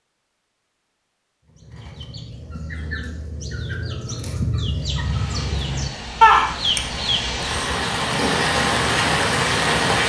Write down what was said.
(no speech)